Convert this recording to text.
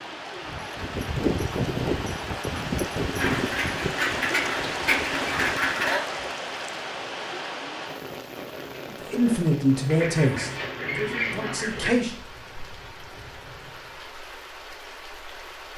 Infinitely to their taste. It is intoxication.